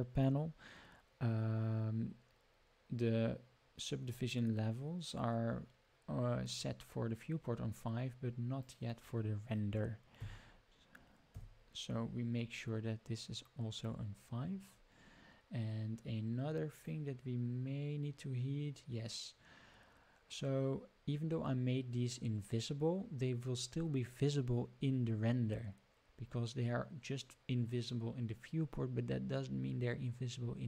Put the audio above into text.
panel. The subdivision levels are set for the viewport on 5, but not yet for the render. So we make sure that this is also on 5. And another thing that we may need to heed, yes. So even though I made these invisible, they will still be visible in the render, because they are just invisible in the viewport, but that doesn't mean they're invisible in